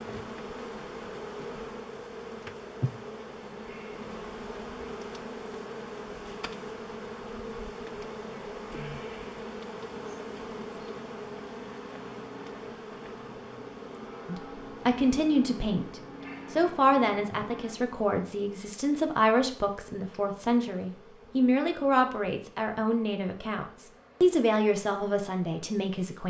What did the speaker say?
I continued to paint. So far then as Ethicus records the existence of Irish books in the 4th century, he merely corroborates our own native accounts. Please avail yourself of a Sunday to make his acquaintance.